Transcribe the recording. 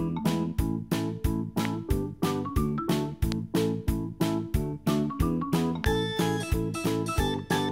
(no speech)